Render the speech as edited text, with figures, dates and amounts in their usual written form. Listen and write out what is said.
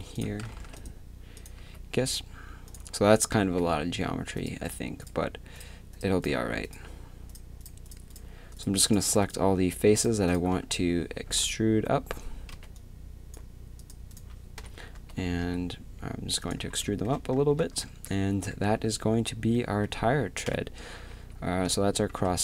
here, I guess. So that's kind of a lot of geometry, I think, but it'll be alright. So I'm just going to select all the faces that I want to extrude up, and I'm just going to extrude them up a little bit, and that is going to be our tire tread. So that's our cross